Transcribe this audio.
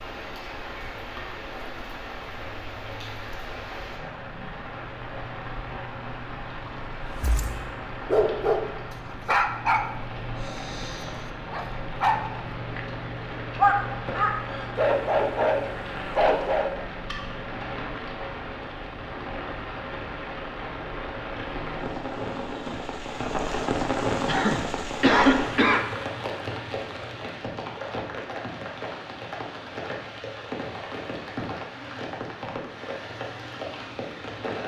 (no speech)